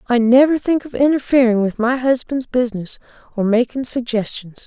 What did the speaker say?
I never think of interfering with my husband's business or making suggestions.